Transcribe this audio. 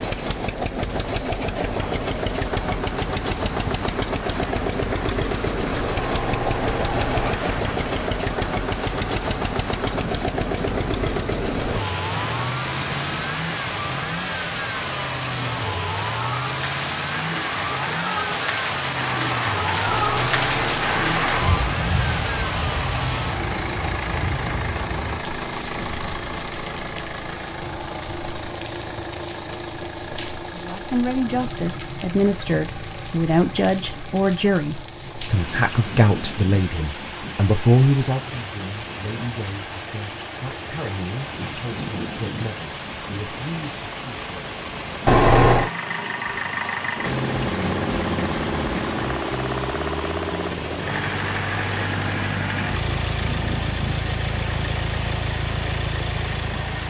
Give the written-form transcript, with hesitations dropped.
And ready justice administered without judge or jury. An attack of gout delayed him, and before he was out of the room, Lady Rose had carrying him and told him to a level. He refused to